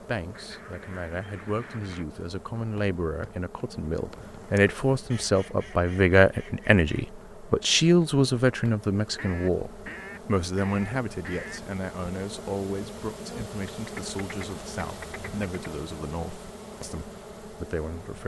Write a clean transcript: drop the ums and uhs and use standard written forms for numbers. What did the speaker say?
Banks, like Kamara, had worked in his youth as a common labourer in a cotton mill, and had forced himself up by vigour and energy. But Shields was a veteran of the Mexican War. Most of them were inhabited yet, and their owners always brought information to the soldiers of the South, never to those of the North. But they weren't